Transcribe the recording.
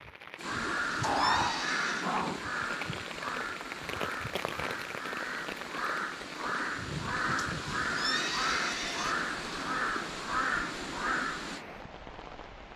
(no speech)